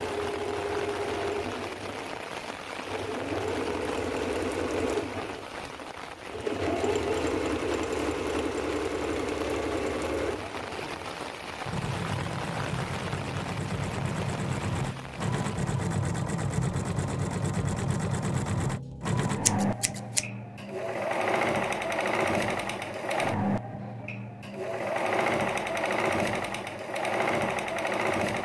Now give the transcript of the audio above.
(no speech)